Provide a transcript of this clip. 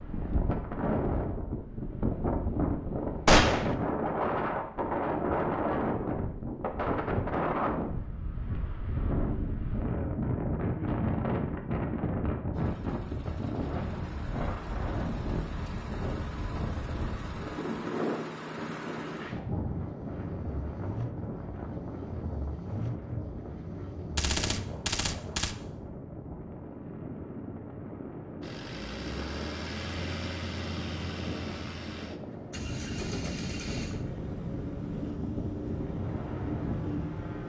(no speech)